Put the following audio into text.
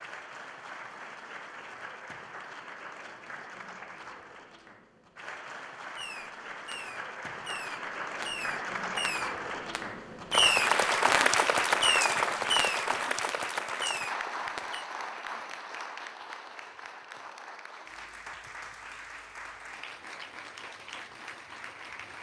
(no speech)